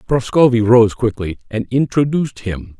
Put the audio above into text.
Praskovy rose quickly and introduced him.